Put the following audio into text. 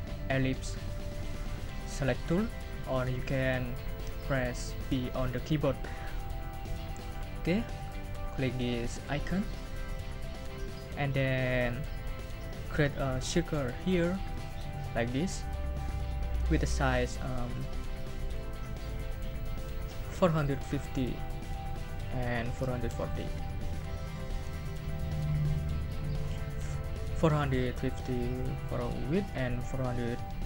ellipse select tool, or you can press B on the keyboard. Okay, click this icon and then create a circle here like this with a size 450 and 440. 450 for a width and 440